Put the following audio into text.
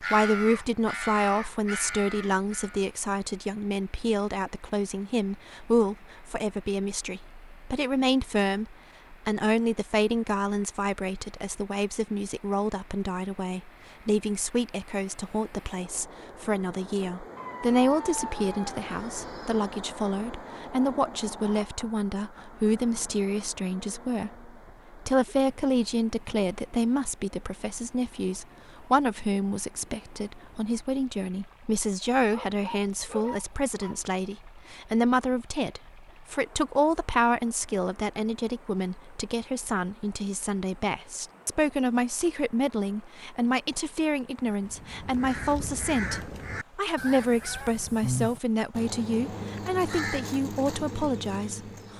Why the roof did not fly off when the sturdy lungs of the excited young men pealed out the closing hymn will forever be a mystery. But it remained firm, and only the fading garlands vibrated as the waves of music rolled up and died away, leaving sweet echoes to haunt the place for another year. Then they all disappeared into the house, the luggage followed, and the watchers were left to wonder who the mysterious strangers were, till a fair collegian declared that they must be the professor's nephews, one of whom was expected on his wedding journey. Mrs. Joe had her hands full as president's lady, and the mother of Ted, for it took all the power and skill of that energetic woman to get her son into his Sunday best. Spoken of my secret meddling, and my interfering ignorance, and my false assent. I have never expressed myself in that way to you, and I think that you ought to apologize.